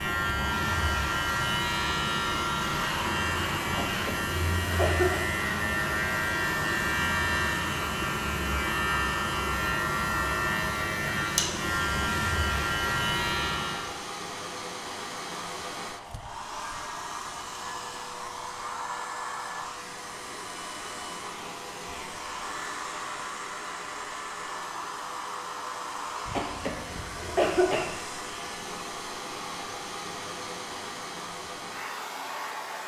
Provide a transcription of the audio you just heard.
(no speech)